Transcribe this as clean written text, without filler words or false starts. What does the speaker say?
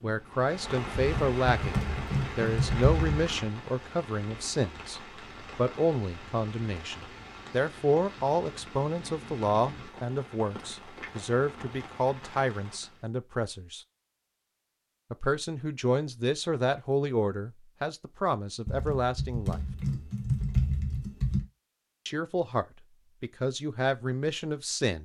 Where Christ and faith are lacking, there is no remission or covering of sins, but only condemnation. Therefore, all exponents of the law and of works deserve to be called tyrants and oppressors. A person who joins this or that holy order has the promise of everlasting life. Cheerful heart, because you have remission of sin